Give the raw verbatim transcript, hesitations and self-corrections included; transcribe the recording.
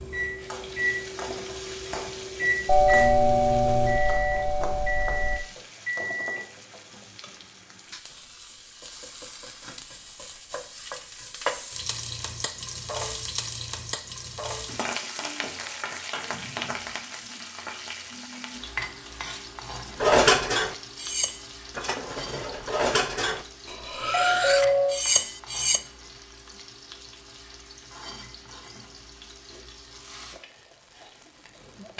(no speech)